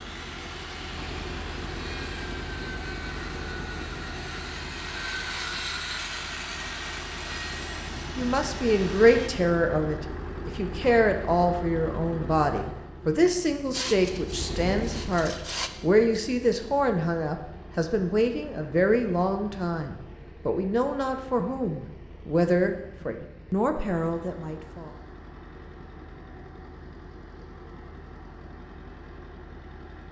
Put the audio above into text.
You must be in great terror of it, if you care at all for your own body. For this single stake which stands apart, where you see this horn hung up, has been waiting a very long time, but we know not for whom, whether for nor peril that might fall.